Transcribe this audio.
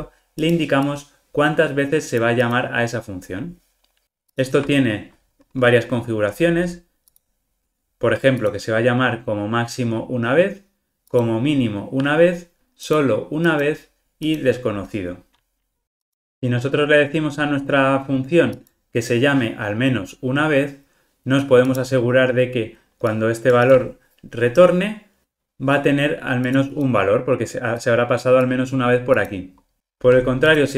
le indicamos cuántas veces se va a llamar a esa función. Esto tiene varias configuraciones, por ejemplo, que se va a llamar como máximo una vez, como mínimo una vez, solo una vez y desconocido. Si nosotros le decimos a nuestra función que se llame al menos una vez, nos podemos asegurar de que cuando este valor retorne va a tener al menos un valor, porque se habrá pasado al menos una vez por aquí. Por el contrario, si